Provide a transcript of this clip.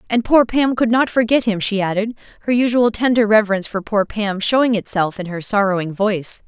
And poor Pam could not forget him, she added, her usual tender reverence for poor Pam showing itself in her sorrowing voice.